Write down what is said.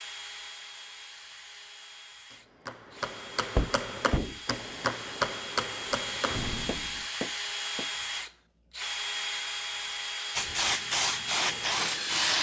(no speech)